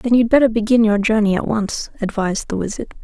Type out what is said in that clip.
"Then you'd better begin your journey at once," advised the wizard.